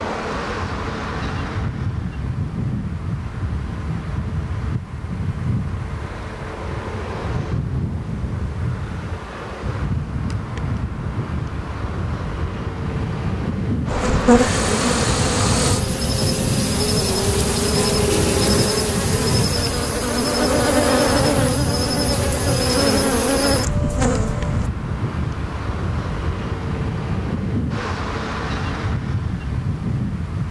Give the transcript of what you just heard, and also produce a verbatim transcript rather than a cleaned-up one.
(no speech)